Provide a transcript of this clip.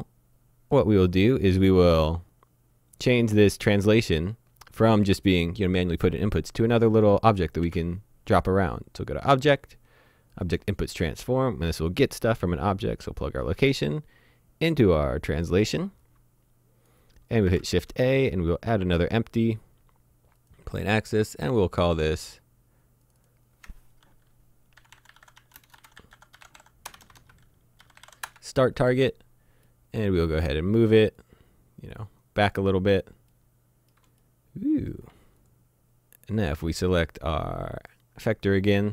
what we will do is we will change this translation from just being, you know, manually put in inputs to another little object that we can drop around. So go to object inputs transform, and this will get stuff from an object. So plug our location into our translation, and we'll hit Shift A, and we'll add another empty plain axis, and we'll call this start target, and we'll go ahead and move it, you know, back a little bit. Ooh. And now if we select our effector again,